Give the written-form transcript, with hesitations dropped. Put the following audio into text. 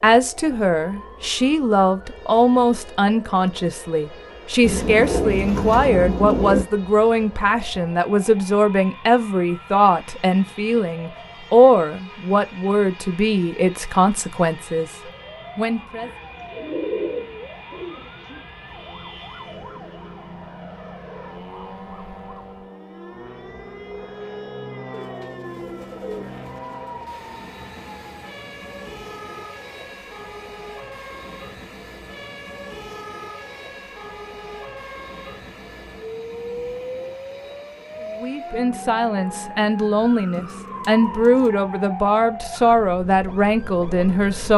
As to her, she loved almost unconsciously. She scarcely inquired what was the growing passion that was absorbing every thought and feeling, or what were to be its consequences. When weep in silence and loneliness, and brood over the barbed sorrow that rankled in her soul.